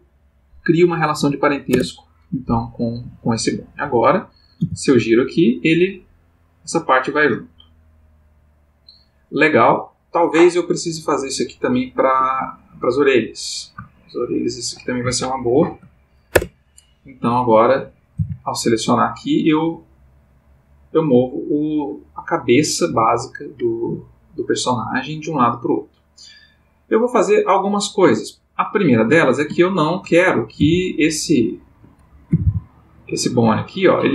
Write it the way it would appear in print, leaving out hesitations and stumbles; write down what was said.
cria uma relação de parentesco então, com esse nome. Agora, se eu giro aqui, essa parte vai junto. Legal. Talvez eu precise fazer isso aqui também para as orelhas. As orelhas, isso aqui também vai ser uma boa. Então, agora, ao selecionar aqui, eu movo a cabeça básica do personagem de um lado para o outro. Eu vou fazer algumas coisas. A primeira delas é que eu não quero que esse Bonnie aqui, ó,